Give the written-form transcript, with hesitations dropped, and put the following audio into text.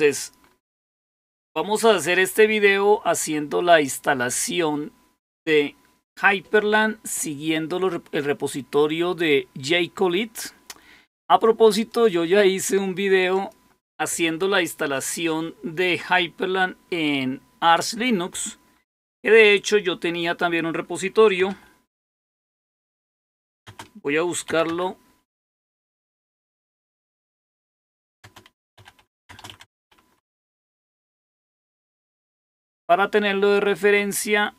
Entonces, vamos a hacer este video haciendo la instalación de Hyprland siguiendo el repositorio de Jcolit. A propósito, yo ya hice un video haciendo la instalación de Hyprland en Arch Linux, que de hecho yo tenía también un repositorio. Voy a buscarlo. Para tenerlo de referencia